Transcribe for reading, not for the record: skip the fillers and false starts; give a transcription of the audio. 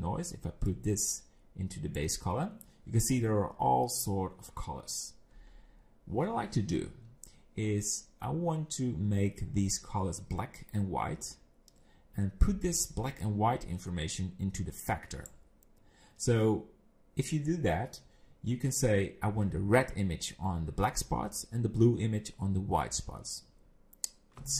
noise. If I put this into the base color, you can see there are all sorts of colors. What I like to do is I want to make these colors black and white and put this black and white information into the factor. So if you do that, you can say I want the red image on the black spots and the blue image on the white spots. Let's